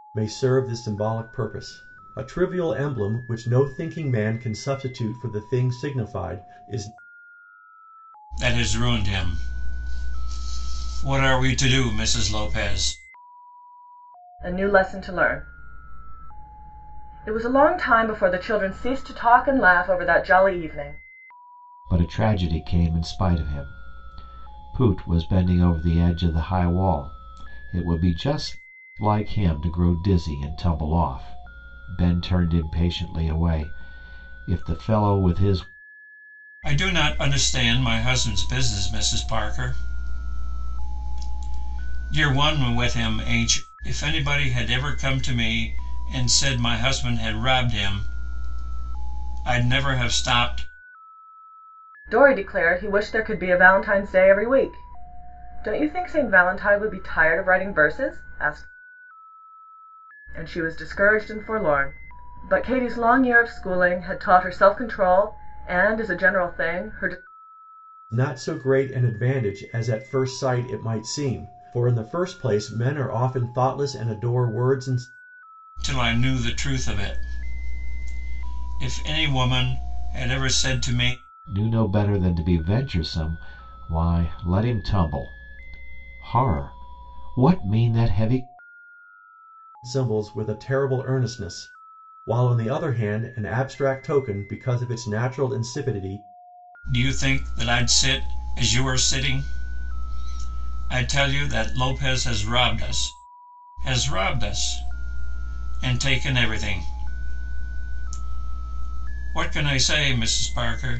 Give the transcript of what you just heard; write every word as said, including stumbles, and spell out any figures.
may serve this symbolic purpose. A trivial emblem which no thinking man can substitute for the thing signified is that has ruined him. What are we to do, Missus Lopez? A new lesson to learn. It was a long time before the children ceased to talk and laugh over that jolly evening. But a tragedy came in spite of him. Poot was bending over the edge of the high wall. It would be just like him to grow dizzy and tumble off. Ben turned impatiently away. If the fellow with his... I do not understand my husband's business, Missus Parker. You're one with him, ain't you? If anybody had ever come to me and said my husband had robbed him, I'd never have stopped. Dory declared he wished there could be a Valentine's Day every week. Don't you think Saint Valentine would be tired of writing verses? Asked. And she was discouraged and forlorn. But Katie's long year of schooling had taught her self-control, and, as a general thing, her... Not so great an advantage as at first sight it might seem, for in the first place men are often thoughtless and adore words and... Till I knew the truth of it. If any woman had ever said to me... Knew no better than to be venturesome, why, let him tumble. Horror! What mean that heavy... symbols with a terrible earnestness, while on the other hand an abstract token because of its natural insipidity. Do you think that I'd sit as you are sitting? I tell you that Lopez has robbed us, has robbed us, and taken everything. What can I say, Missus Parker?